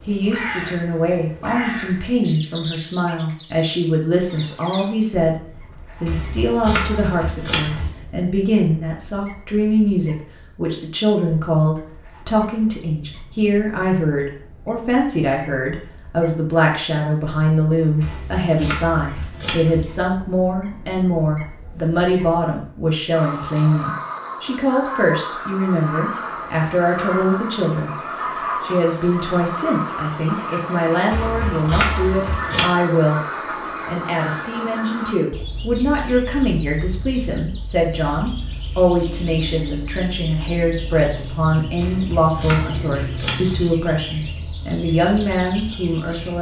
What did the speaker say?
He used to turn away, almost in pain, from her smile, as she would listen to all he said, then steal off to the harpsichord, and begin that soft dreamy music which the children called "talking to angels." Here I heard, or fancied I heard, of the black shadow behind the loom, a heavy sigh. It had sunk more and more. The muddy bottom was showing plainly. She called first, you remember, after our trouble with the children. She has been twice since, I think. If my landlord will not do it, I will. And add a steam engine too. Would not your coming here displease him? Said John, always tenacious of trenching a hair's breadth upon any lawful authority, used to oppression. And the young man whom Ursula